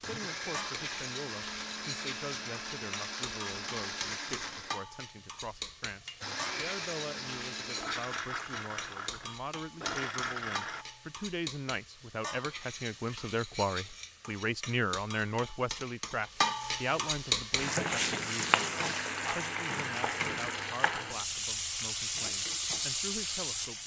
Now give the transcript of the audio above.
Setting a course for Hispaniola, since they judged that thither must Rivarol go to escape before attempting to cross to France, the Arabella and the Elizabeth plowed briskly northward with a moderately favourable wind for 2 days and nights without ever catching a glimpse of their quarry. We raced nearer on their northwesterly track, the outlines of the blazing vessel moved. Presently the mast without sharp black above the smoke and flame, and through his telescope